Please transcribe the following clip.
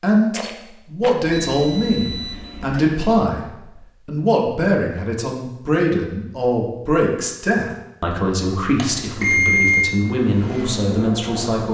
And what did it all mean and imply? And what bearing had it on Braden or Brake's death? The cycle is increased if we can believe that in women also the menstrual cycle